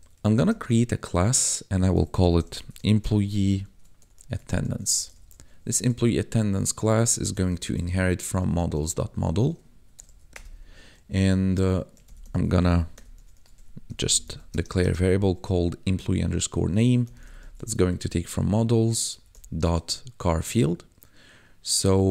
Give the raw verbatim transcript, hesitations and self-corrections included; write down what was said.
I'm gonna create a class and I will call it employee attendance. This employee attendance class is going to inherit from models.model. And uh, I'm gonna just declare a variable called employee underscore name that's going to take from models dot car field. So